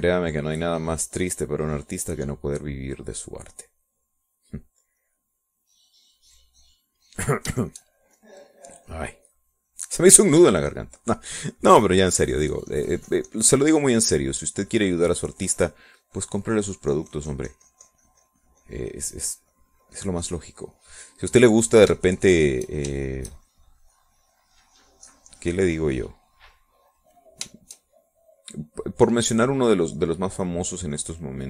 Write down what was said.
Créame que no hay nada más triste para un artista que no poder vivir de su arte. Ay, se me hizo un nudo en la garganta. No, pero ya en serio, digo, se lo digo muy en serio. Si usted quiere ayudar a su artista, pues cómprele sus productos, hombre. Es lo más lógico. Si a usted le gusta de repente, ¿qué le digo yo? Por mencionar uno de los más famosos en estos momentos.